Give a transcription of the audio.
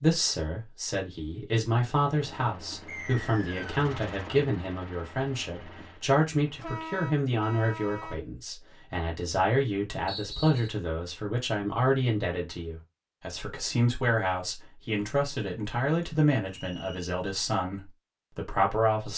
"This, sir," said he, "is my father's house, who from the account I have given him of your friendship, charged me to procure him the honor of your acquaintance, and I desire you to add this pleasure to those for which I am already indebted to you." As for Cassim's warehouse, he entrusted it entirely to the management of his eldest son. The proper office